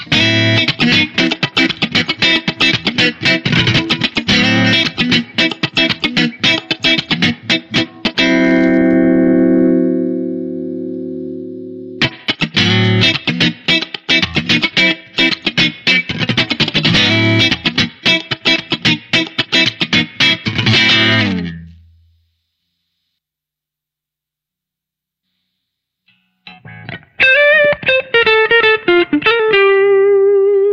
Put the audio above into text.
(no speech)